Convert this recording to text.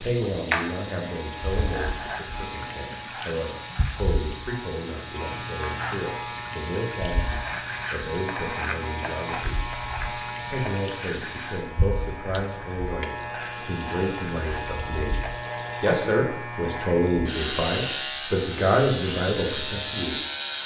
Meanwhile, we do not have been co-immersed with the shipping text, however, fully not, do not say in spirit. The voice asks that those that can learn geography take note that it says both surprise and wonder, to the great delight of the nation. Yes, sir, was Tony replied, but the God of the Bible protect you.